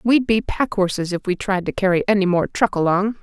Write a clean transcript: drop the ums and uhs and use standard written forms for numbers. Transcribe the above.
We'd be pack horses if we tried to carry any more truck along.